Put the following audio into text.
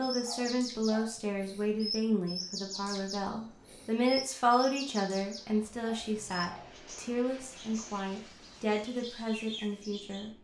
The servant below stairs waited vainly for the parlor bell. The minutes followed each other, and still she sat, tearless and quiet, dead to the present and future.